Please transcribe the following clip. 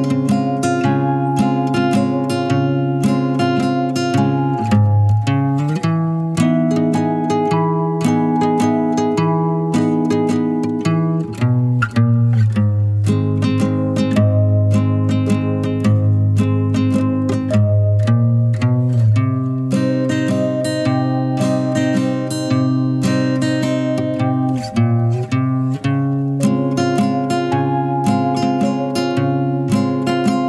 (no speech)